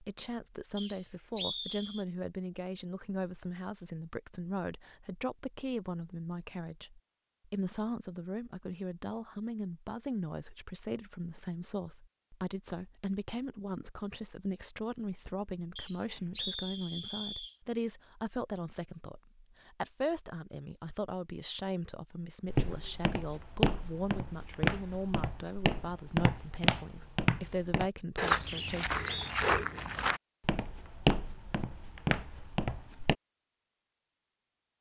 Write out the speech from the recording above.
It chanced that some days before, a gentleman who had been engaged in looking over some houses in the Brixton Road had dropped the key of one of them in my carriage. In the silence of the room I could hear a dull humming and buzzing noise which proceeded from the same source. I did so, and became at once conscious of an extraordinary throbbing and commotion which was going on inside. That is, I felt that on second thought. At first, Aunt Emmy, I thought I would be ashamed to offer Miss Mitchell a shabby old book, worn with much reading and all marked over with father's notes and pencillings. If there's a vacant place,